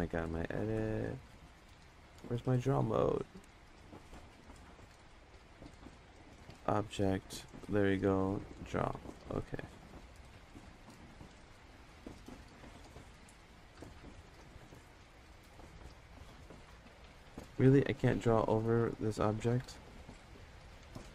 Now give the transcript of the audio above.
I got my edit. Where's my draw mode? Object. There we go. Draw. Okay. Really? I can't draw over this object?